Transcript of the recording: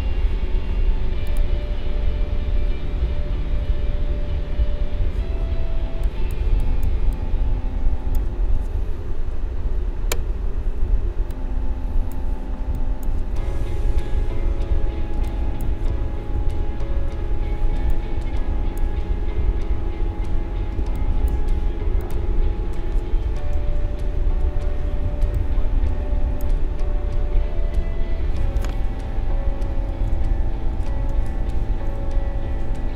(no speech)